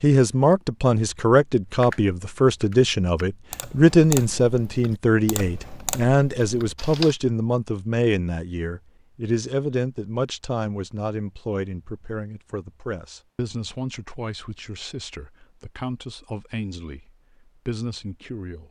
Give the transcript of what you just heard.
He has marked upon his corrected copy of the first edition of it, written in 1738, and as it was published in the month of May in that year, it is evident that much time was not employed in preparing it for the press. Business once or twice with your sister, the Countess of Ainslie. Business in curio.